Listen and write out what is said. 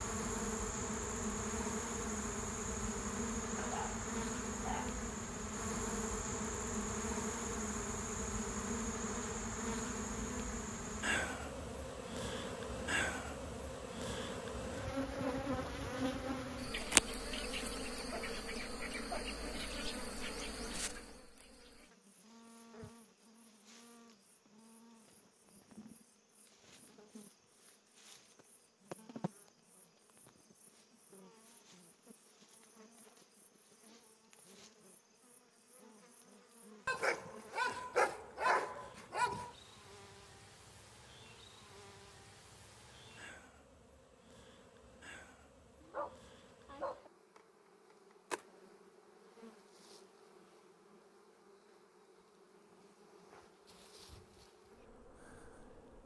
(no speech)